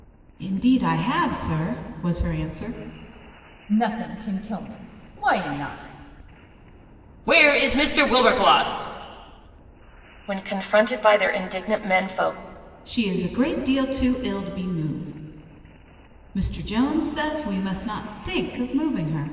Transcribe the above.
Indeed I have, sir, was her answer. Nothing can kill me. Why not? Where is Mr. Wilberfloss? When confronted by their indignant menfolk, she is a great deal too ill to be moved. Mr. Jones says we must not think of moving her.